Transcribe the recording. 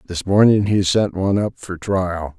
This morning he sent one up for trial.